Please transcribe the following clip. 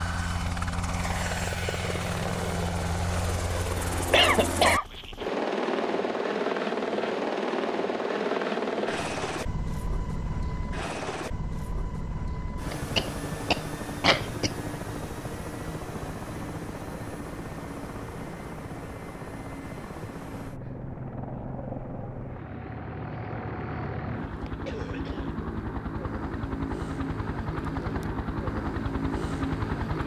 (no speech)